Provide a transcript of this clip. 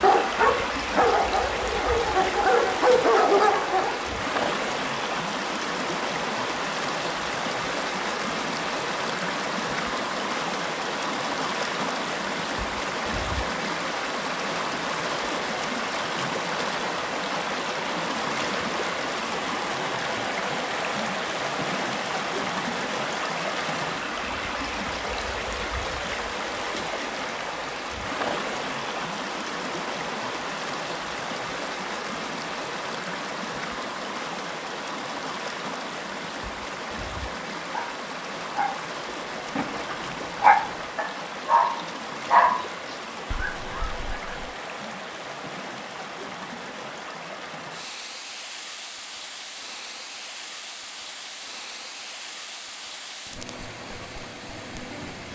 (no speech)